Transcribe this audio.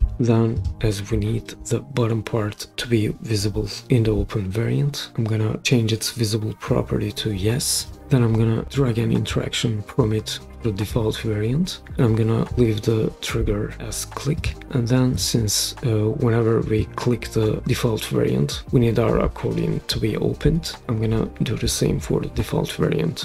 Then, as we need the bottom part to be visible in the open variant, I'm gonna change its visible property to yes. Then I'm gonna drag an interaction from it to the default variant, and I'm gonna leave the trigger as click. And then, since whenever we click the default variant, we need our accordion to be opened, I'm gonna do the same for the default variant.